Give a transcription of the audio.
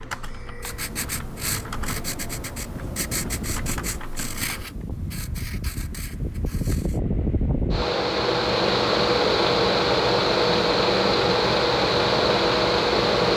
(no speech)